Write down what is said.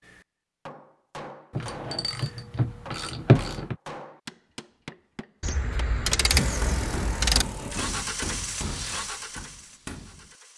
(no speech)